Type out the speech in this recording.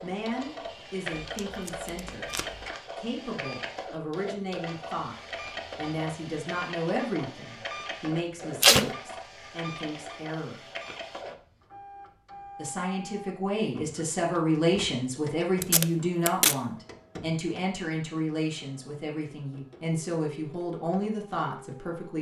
Man is a thinking center, capable of originating thought, and as he does not know everything, he makes mistakes and thinks error. The scientific way is to sever relations with everything you do not want, and to enter into relations with everything you. And so if you hold only the thoughts of perfectly